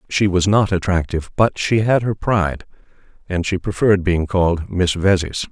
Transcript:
She was not attractive, but she had her pride, and she preferred being called Miss Vezzis.